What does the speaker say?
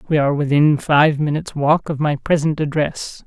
We are within 5 minutes' walk of my present address.